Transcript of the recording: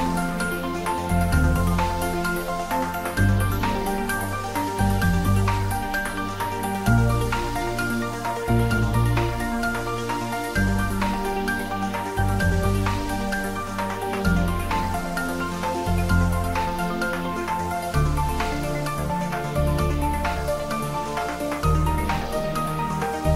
(no speech)